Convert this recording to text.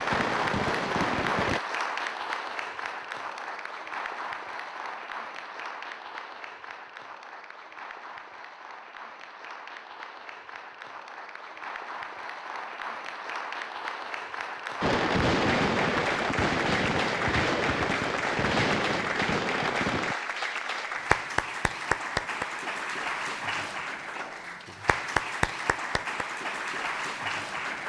(no speech)